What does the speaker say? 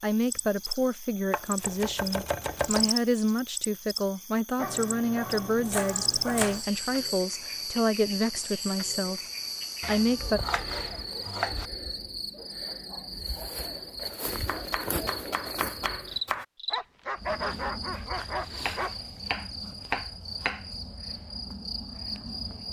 I make but a poor figure at composition. My head is much too fickle. My thoughts are running after birds' eggs, play, and trifles, till I get vexed with myself. I make but...